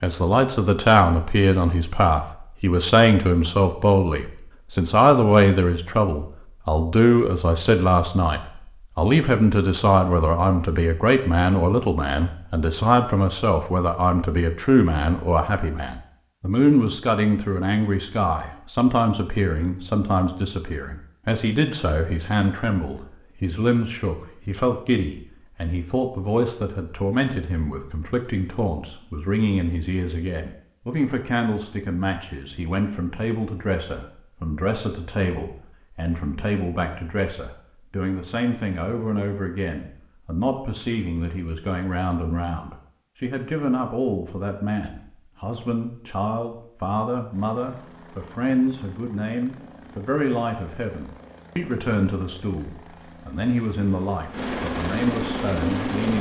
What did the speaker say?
As the lights of the town appeared on his path, he was saying to himself boldly, "Since either way there is trouble, I'll do as I said last night. I'll leave heaven to decide whether I'm to be a great man or a little man, and decide for myself whether I'm to be a true man or a happy man." The moon was scudding through an angry sky, sometimes appearing, sometimes disappearing. As he did so, his hand trembled, his limbs shook, he felt giddy, and he thought the voice that had tormented him with conflicting taunts was ringing in his ears again. Looking for candlestick and matches, he went from table to dresser, from dresser to table, and from table back to dresser, doing the same thing over and over again, and not perceiving that he was going round and round. She had given up all for that man. Husband, child, father, mother, for friends, her good name, the very light of heaven. Pete returned to the stool, and then he was in the light, but the nameless stone leaning